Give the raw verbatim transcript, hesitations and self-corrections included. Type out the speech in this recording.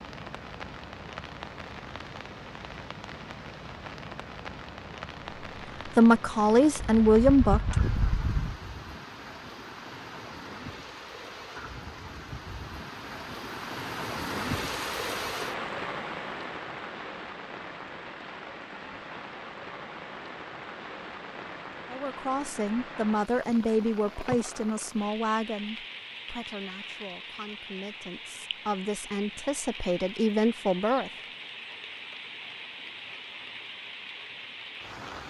The Macaulays and William Buck were crossing. The mother and baby were placed in a small wagon. Preternatural concomitants of this anticipated eventful birth.